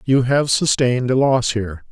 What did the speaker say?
You have sustained a loss here.